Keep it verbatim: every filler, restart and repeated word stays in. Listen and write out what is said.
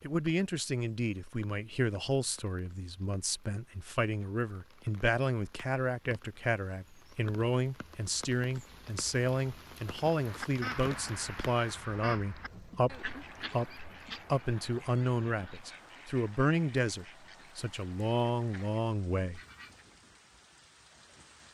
It would be interesting indeed if we might hear the whole story of these months spent in fighting a river, in battling with cataract after cataract, in rowing and steering and sailing and hauling a fleet of boats and supplies for an army, up, up, up into unknown rapids, through a burning desert, such a long, long way.